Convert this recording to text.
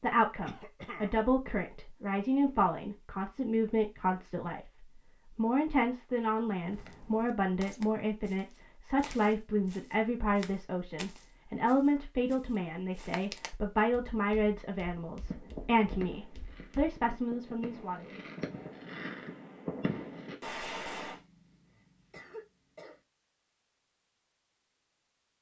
The outcome: a double current, rising and falling, constant movement, constant life. More intense than on land, more abundant, more infinite, such life blooms in every part of this ocean, an element fatal to man, they say, but vital to myriads of animals, and to me. Other specimens from these waters.